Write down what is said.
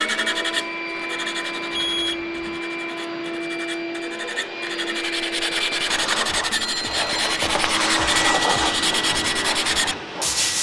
(no speech)